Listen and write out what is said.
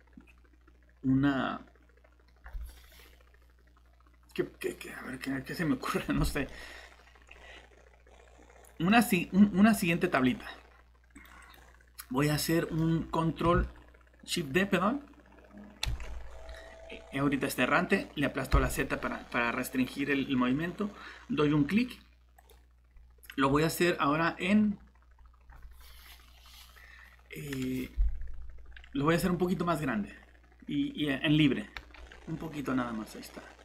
una... a ver, ¿qué se me ocurre? No sé. Una siguiente tablita. Voy a hacer un control shift D, perdón. Ahorita está errante. Le aplasto la Z para restringir el movimiento. Doy un clic. Lo voy a hacer ahora en... lo voy a hacer un poquito más grande. Y en libre. Un poquito nada más. Ahí está.